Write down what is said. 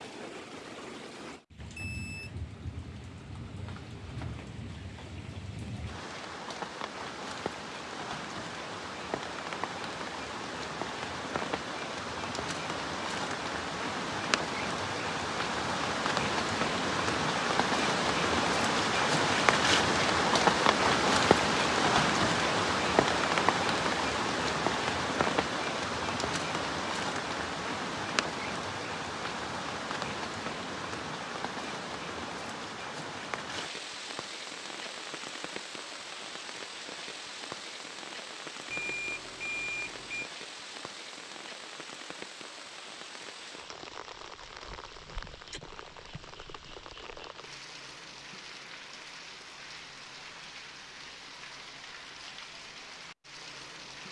(no speech)